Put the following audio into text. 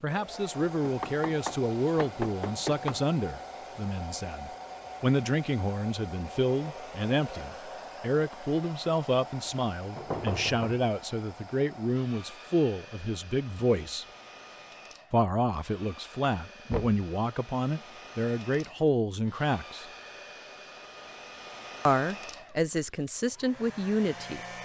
"Perhaps this river will carry us to a whirlpool and suck us under," the men said. When the drinking horns had been filled and emptied, Eric pulled himself up and smiled and shouted out so that the great room was full of his big voice. "Far off it looks flat, but when you walk upon it, there are great holes and cracks. As is consistent with unity